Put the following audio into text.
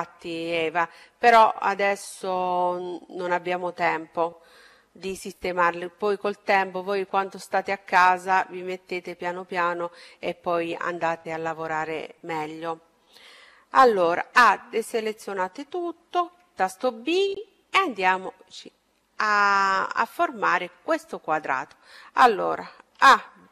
Eva, però adesso non abbiamo tempo di sistemarli. Poi col tempo, voi quando state a casa vi mettete piano piano e poi andate a lavorare meglio. Allora, deselezionate tutto, tasto B e andiamoci a formare questo quadrato. Allora,